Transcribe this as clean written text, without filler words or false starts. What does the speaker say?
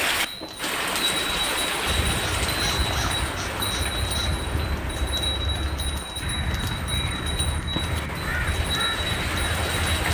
(no speech)